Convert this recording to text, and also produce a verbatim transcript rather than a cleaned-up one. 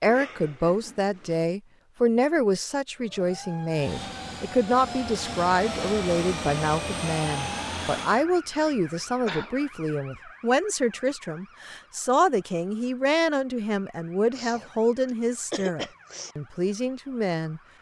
Eric could boast that day, for never was such rejoicing made. It could not be described or related by mouth of man. But I will tell you the sum of it briefly. And when Sir Tristram saw the king, he ran unto him and would have holden his stirrup. And pleasing to men,